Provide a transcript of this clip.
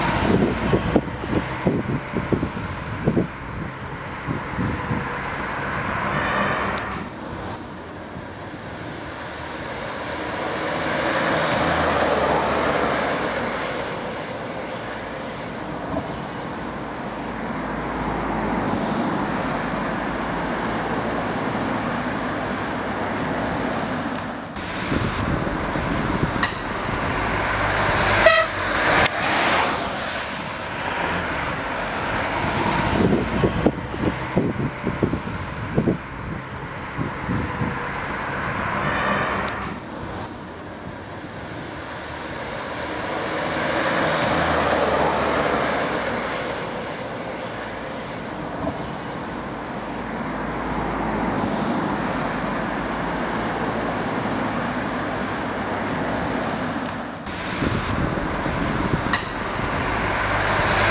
(no speech)